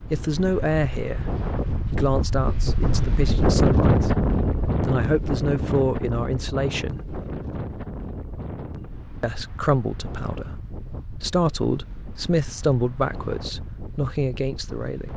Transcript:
If there's no air here, he glanced out into the pitiless sunlight, then I hope there's no flaw in our insulation. Gas crumbled to powder. Startled, Smith stumbled backwards, knocking against the railing.